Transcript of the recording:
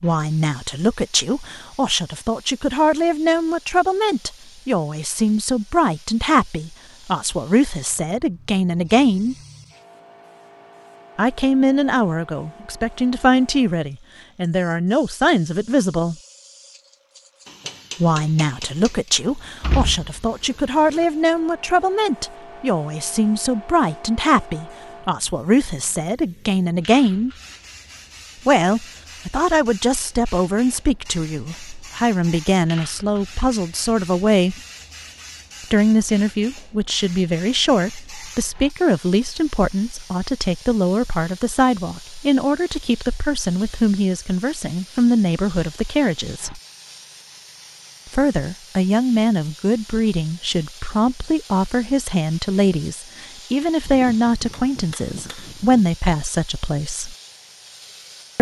Why, now to look at you, I should have thought you could hardly have known what trouble meant. You always seem so bright and happy. That's what Ruth has said again and again." "I came in an hour ago, expecting to find tea ready, and there are no signs of it visible." "Why, now to look at you, I should have thought you could hardly have known what trouble meant. You always seem so bright and happy. That's what Ruth has said again and again." "Well, I thought I would just step over and speak to you," Hiram began in a slow, puzzled sort of a way. During this interview, which should be very short, the speaker of least importance ought to take the lower part of the sidewalk in order to keep the person with whom he is conversing from the neighborhood of the carriages. Further, a young man of good breeding should promptly offer his hand to ladies, even if they are not acquaintances, when they pass such a place.